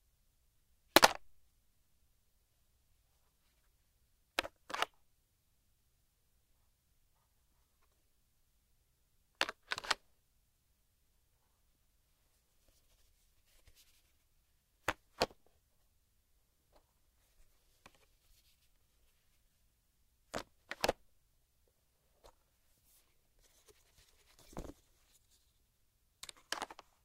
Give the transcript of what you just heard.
(no speech)